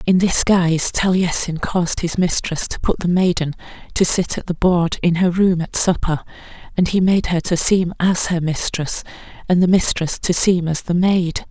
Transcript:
In this guise Taliesin caused his mistress to put the maiden to sit at the board in her room at supper, and he made her to seem as her mistress, and the mistress to seem as the maid.